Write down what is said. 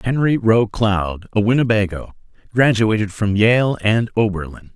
Henry Rowe Cloud, a Winnebago, graduated from Yale and Oberlin.